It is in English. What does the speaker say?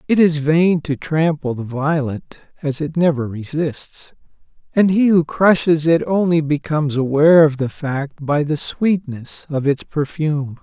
It is vain to trample the violet, as it never resists, and he who crushes it only becomes aware of the fact by the sweetness of its perfume.